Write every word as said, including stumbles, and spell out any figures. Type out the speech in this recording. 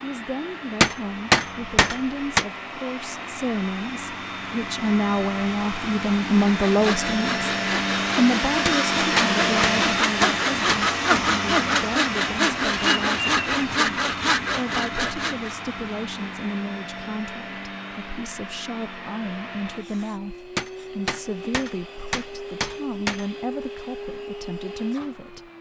was then led home with attendance of coarse ceremonies, which are now wearing off even among the lowest ranks, and the barbarous treatment of their wives or their husbands should be guarded against by the laws of the country, or by particular stipulations in a marriage contract, a piece of sharp iron entered the mouth, and severely pricked the tongue whenever the culprit attempted to move it.